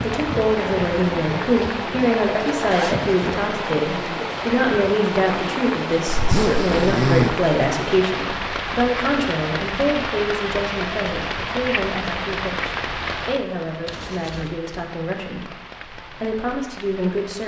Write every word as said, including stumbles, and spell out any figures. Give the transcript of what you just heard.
The twofold of the Bohemian, who, hearing on every side that he was intoxicated, did not in the least doubt the truth of this certainly not very polite assertion, but on the contrary implored ladies and gentlemen present to carry them at their full pitch. They, however, imagined he was talking Russian, and they promised to do them good service.